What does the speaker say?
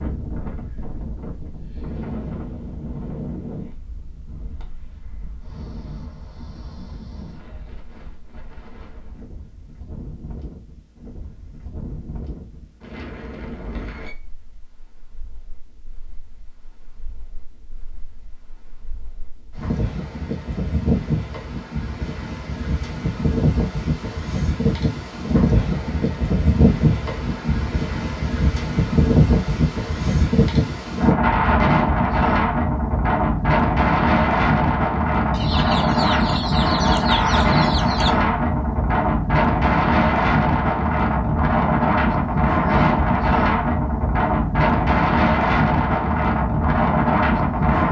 (no speech)